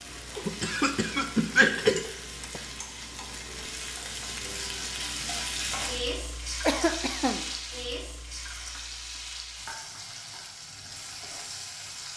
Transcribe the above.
(no speech)